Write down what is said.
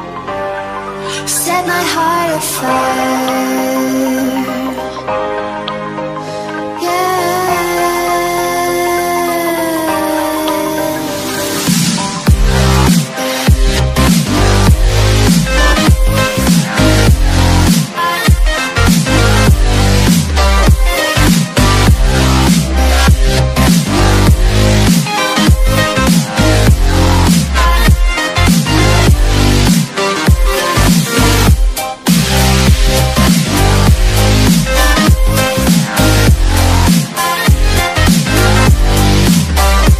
Set my heart afire.